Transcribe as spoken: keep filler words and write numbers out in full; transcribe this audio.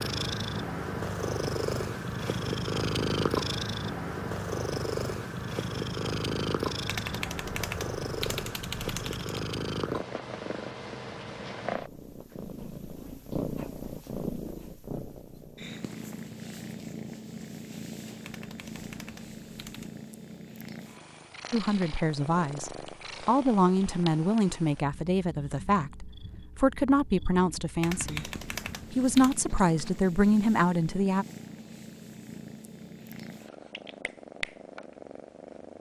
two hundred pairs of eyes, all belonging to men willing to make affidavit of the fact, for it could not be pronounced a fancy. He was not surprised at their bringing him out into the app.